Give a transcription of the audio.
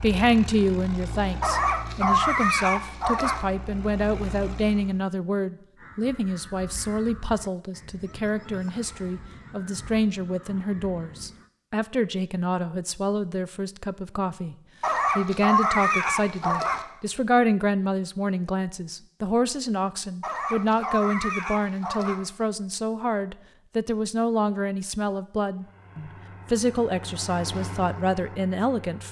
Be hanged to you and your thanks. And he shook himself, took his pipe, and went out without deigning another word, leaving his wife sorely puzzled as to the character and history of the stranger within her doors. After Jake and Otto had swallowed their first cup of coffee, they began to talk excitedly, disregarding grandmother's warning glances. The horses and oxen would not go into the barn until he was frozen so hard that there was no longer any smell of blood. Physical exercise was thought rather inelegant